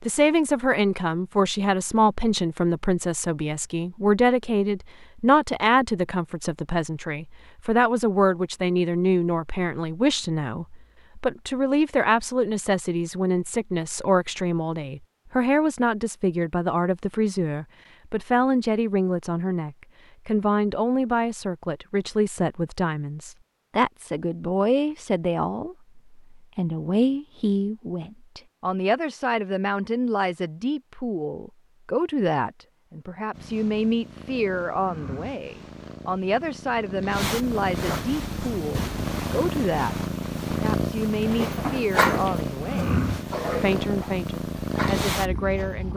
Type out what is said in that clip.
The savings of her income, for she had a small pension from the Princess Sobieski, were dedicated, not to add to the comforts of the peasantry, for that was a word which they neither knew nor apparently wished to know, but to relieve their absolute necessities when in sickness or extreme old age. Her hair was not disfigured by the art of the friseur, but fell in jetty ringlets on her neck, confined only by a circlet richly set with diamonds. "That's a good boy," said they all, and away he went. "On the other side of the mountain lies a deep pool. Go to that, and perhaps you may meet Fear on the way. On the other side of the mountain lies a deep pool. Go to that, perhaps you may meet Fear on the way." Fainter and fainter, as if at a greater and